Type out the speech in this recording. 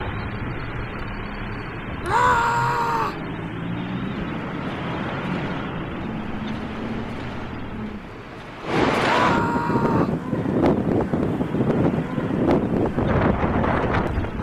(no speech)